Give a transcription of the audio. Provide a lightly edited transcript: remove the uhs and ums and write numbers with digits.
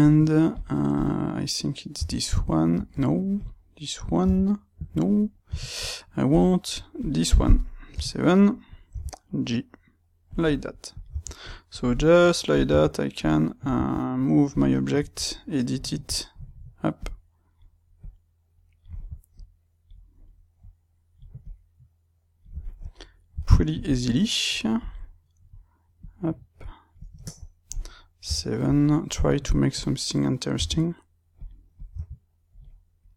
And I think it's this one. No, this one. No, I want this one. 7, G, like that. So just like that, I can move my object, edit it up. Pretty easily. Up. 7, try to make something interesting.